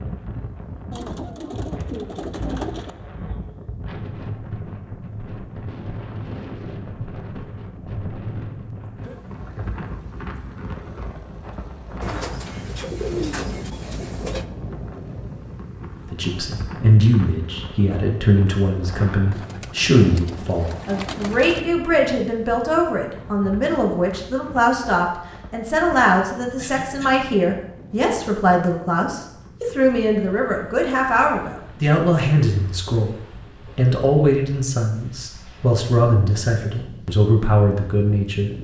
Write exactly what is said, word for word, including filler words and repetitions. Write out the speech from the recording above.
The gypsy. And you, Midge, he added, turning to one of his company. Surely you won't fall. A great new bridge had been built over it, on the middle of which Little Klaus stopped and said aloud so that the sexton might hear. Yes, replied Little Klaus. You threw me into the river a good half hour ago. The outlaw handed him the scroll, and all waited in silence whilst Robin deciphered it. It overpowered the good-natured